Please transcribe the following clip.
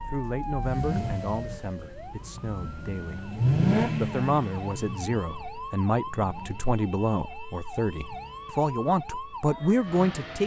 Through late November and all December, it snowed daily. The thermometer was at 0 and might drop to 20 below or 30. If all you want to, but we're going to take